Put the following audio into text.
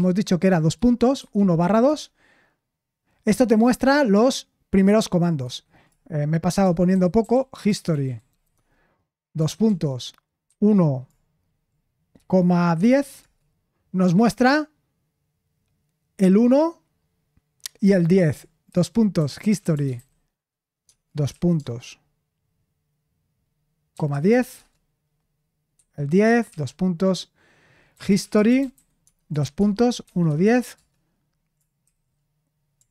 Hemos dicho que era 2 puntos, 1/2. Esto te muestra los primeros comandos. Me he pasado poniendo poco. History, 2 puntos, 1,10. Nos muestra el 1 y el 10. 2 puntos, history, 2 puntos, 10. El 10, 2 puntos, history, 2 puntos, 1,10.